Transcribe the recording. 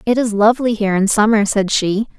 "It is lovely here in summer," said she.